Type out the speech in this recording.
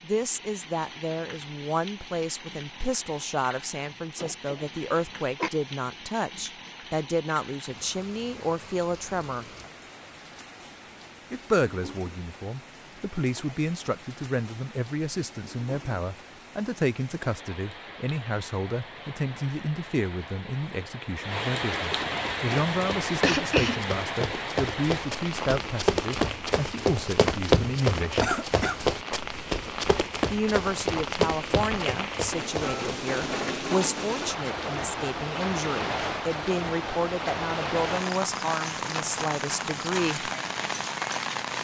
This is that there is one place within pistol shot of San Francisco that the earthquake did not touch, that did not lose a chimney or feel a tremor. If burglars wore uniform, the police would be instructed to render them every assistance in their power and to take into custody any householder attempting to interfere with them in the execution of their business. The gendarme assisted the station master to abuse the 2 stout passengers, and he also abused them in English. The University of California, situated here, was fortunate in escaping injury, it being reported that not a building was harmed in the slightest degree.